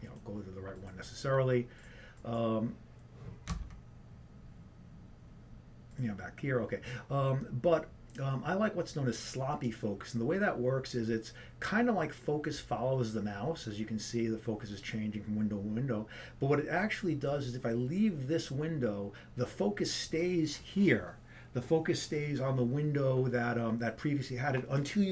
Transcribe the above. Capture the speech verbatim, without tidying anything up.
you know, go to the right one necessarily. Um, you know, back here, okay. Um, but um, I like what's known as sloppy focus, and the way that works is it's kind of like focus follows the mouse. As you can see, the focus is changing from window to window. But what it actually does is if I leave this window, the focus stays here. The focus stays on the window that um, that previously had it until you